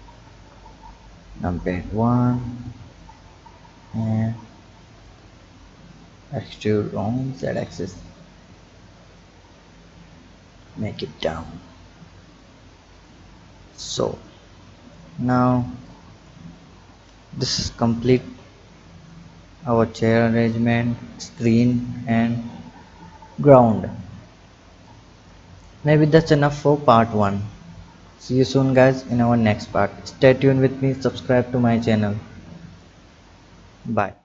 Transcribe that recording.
Number 1 and extrude on Z axis, make it down. So now this is complete our chair arrangement, screen and ground. Maybe that's enough for part 1. See you soon guys in our next part. Stay tuned with me, subscribe to my channel. Bye.